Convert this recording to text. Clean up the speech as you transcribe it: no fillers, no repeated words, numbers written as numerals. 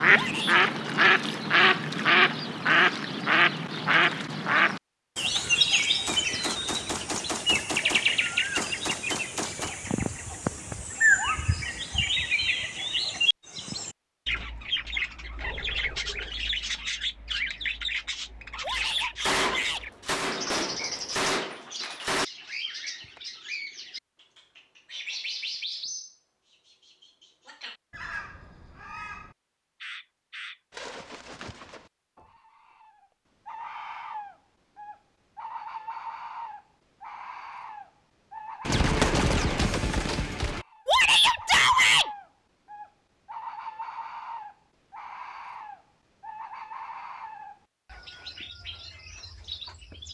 (no speech)